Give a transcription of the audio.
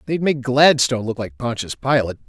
They'd make Gladstone look like Pontius Pilate.